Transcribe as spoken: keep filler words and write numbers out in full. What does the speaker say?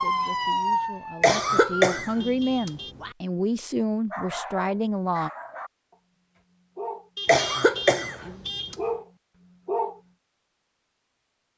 with the usual alacrity of hungry men, and we soon were striding along.